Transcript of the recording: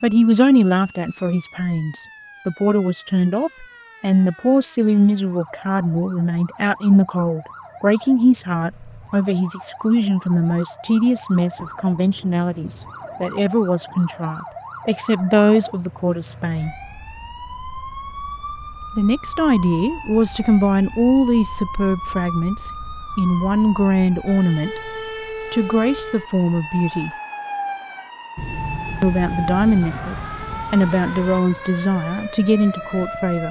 But he was only laughed at for his pains. The porter was turned off, and the poor silly miserable cardinal remained out in the cold, breaking his heart over his exclusion from the most tedious mess of conventionalities that ever was contrived, except those of the court of Spain. The next idea was to combine all these superb fragments in one grand ornament to grace the form of beauty. About the diamond necklace and about de Rohan's desire to get into court favour.